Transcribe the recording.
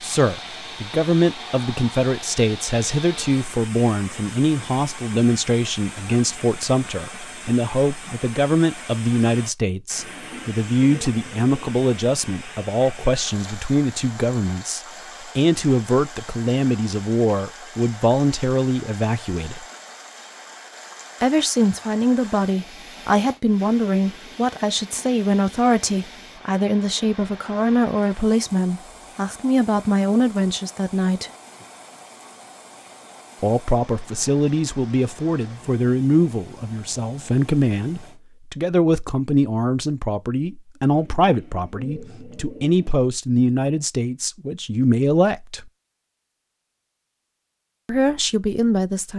Sir, the government of the Confederate States has hitherto forborne from any hostile demonstration against Fort Sumter, in the hope that the government of the United States, with a view to the amicable adjustment of all questions between the two governments, and to avert the calamities of war, would voluntarily evacuate it. Ever since finding the body, I had been wondering what I should say when authority, either in the shape of a coroner or a policeman, asked me about my own adventures that night. All proper facilities will be afforded for the removal of yourself and command, together with company arms and property, and all private property, to any post in the United States which you may elect. She'll be in by this time.